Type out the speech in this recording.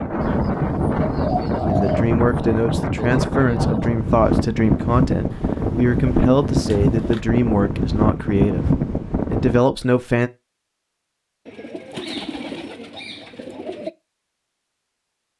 And the dream work denotes the transference of dream thoughts to dream content. We are compelled to say that the dream work is not creative. It develops no